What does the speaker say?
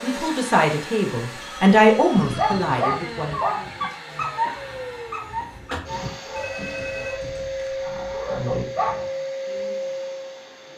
We pulled aside a table, and I almost collided with one.